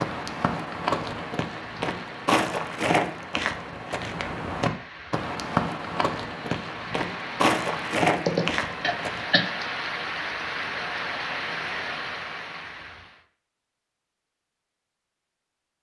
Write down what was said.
(no speech)